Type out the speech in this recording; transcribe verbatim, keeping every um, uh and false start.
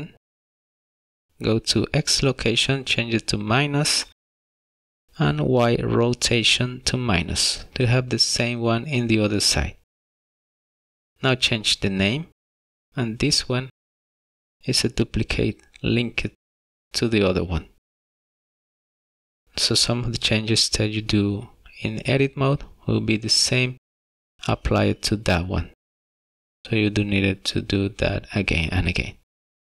go to X location, change it to minus, and Y rotation to minus to have the same one in the other side. Now change the name, and this one is a duplicate linked to the other one. So some of the changes that you do in edit mode will be the same applied to that one. So you do need to do that again and again.